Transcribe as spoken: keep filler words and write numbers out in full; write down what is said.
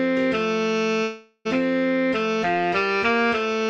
(no speech)